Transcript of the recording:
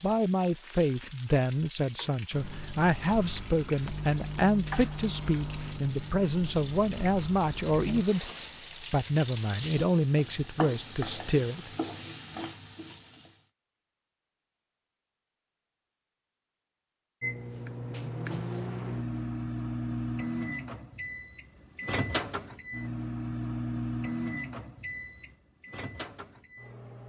"By my faith, then," said Sancho, "I have spoken, and am fit to speak in the presence of one as much, or even but never mind, it only makes it worse to stir it."